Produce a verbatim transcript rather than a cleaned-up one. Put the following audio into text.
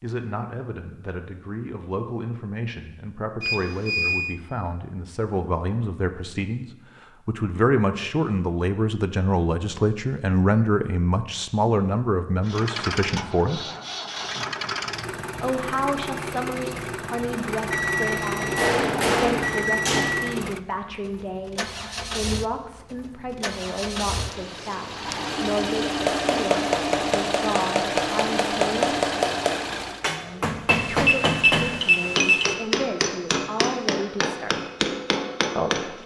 Is it not evident that a degree of local information and preparatory labor would be found in the several volumes of their proceedings, which would very much shorten the labors of the general legislature and render a much smaller number of members sufficient for it? Oh, how shall summer's honey breath survive against the restless seas of battering day, when rocks impregnable are not so fast, nor lakes so pure, so gone,